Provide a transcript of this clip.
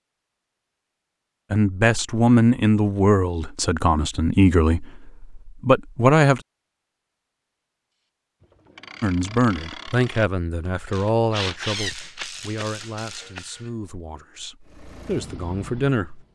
"And best woman in the world," said Coniston eagerly. "But what I have to..." Bernard. Thank heaven that after all our trouble, we are at last in smooth waters. There's the gong for dinner.